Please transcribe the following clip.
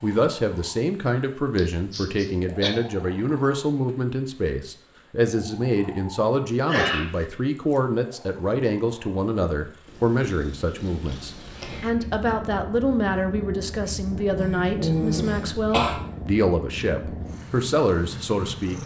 We thus have the same kind of provision for taking advantage of a universal movement in space as is made in solid geometry by 3 coordinates at right angles to one another for measuring such movements. And about that little matter we were discussing the other night, Miss Maxwell? Deal of a ship. Her cellars, so to speak,